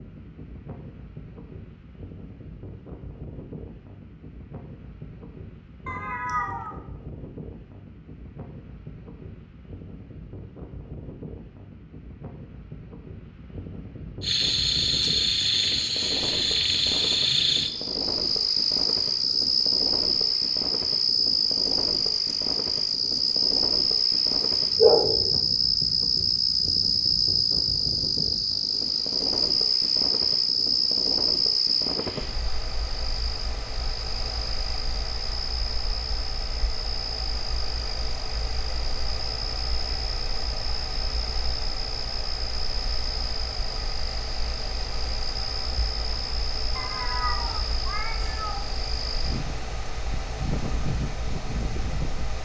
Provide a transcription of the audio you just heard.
(no speech)